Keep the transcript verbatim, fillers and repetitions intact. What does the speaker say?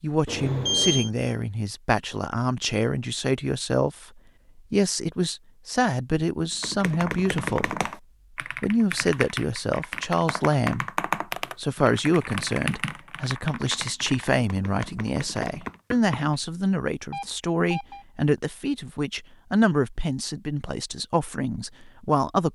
You watch him sitting there in his bachelor armchair and you say to yourself, yes, it was sad, but it was somehow beautiful. When you have said that to yourself, Charles Lamb, so far as you are concerned, has accomplished his chief aim in writing the essay. In the house of the narrator of the story, and at the feet of which a number of pence had been placed as offerings, while other